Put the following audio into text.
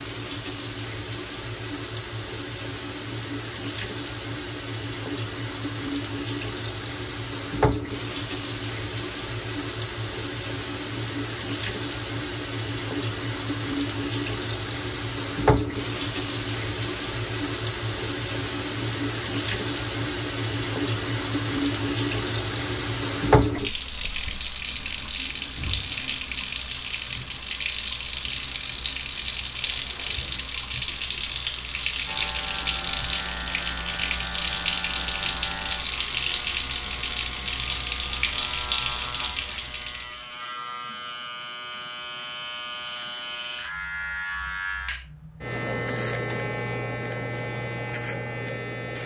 (no speech)